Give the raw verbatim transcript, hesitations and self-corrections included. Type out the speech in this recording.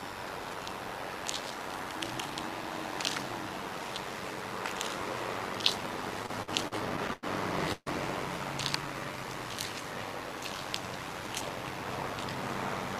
(no speech)